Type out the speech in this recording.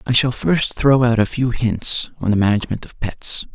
I shall first throw out a few hints on the management of pets.